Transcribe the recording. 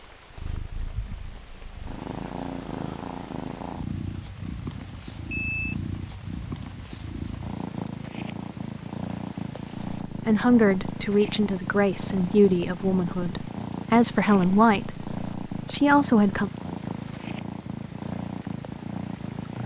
and hungered to reach into the grace and beauty of womanhood. As for Helen White, she also had come